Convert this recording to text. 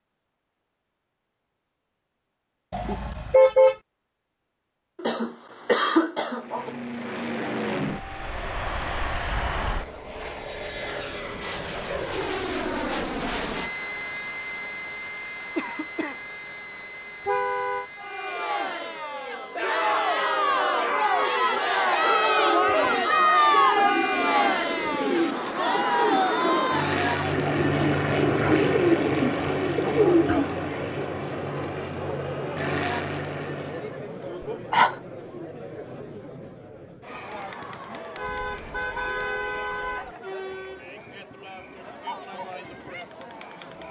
(no speech)